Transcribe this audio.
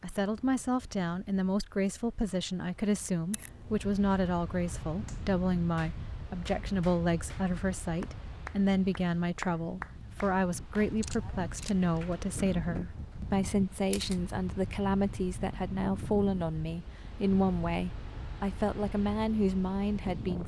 I settled myself down in the most graceful position I could assume, which was not at all graceful, doubling my objectionable legs out of her sight, and then began my trouble, for I was greatly perplexed to know what to say to her. My sensations under the calamities that had now fallen on me, in one way, I felt like a man whose mind had been